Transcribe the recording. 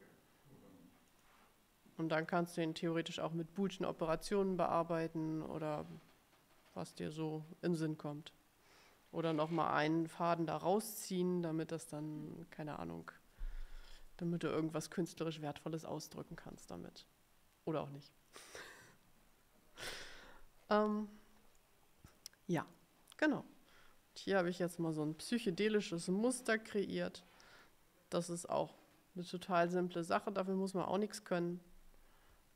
Und dann kannst du ihn theoretisch auch mit boolschen Operationen bearbeiten oder was dir so in den Sinn kommt. Oder nochmal einen Faden da rausziehen, damit das dann, keine Ahnung, damit du irgendwas künstlerisch Wertvolles ausdrücken kannst damit. Oder auch nicht. Ja, genau. Und hier habe ich jetzt mal so ein psychedelisches Muster kreiert. Das ist auch eine total simple Sache, dafür muss man auch nichts können.